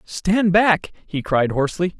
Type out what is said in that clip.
"Stand back!" he cried hoarsely.